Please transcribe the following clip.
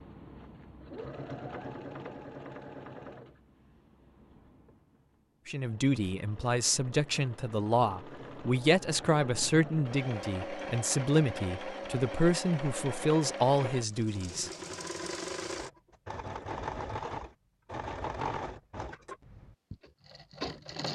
Of duty implies subjection to the law, we yet ascribe a certain dignity and sublimity to the person who fulfills all his duties.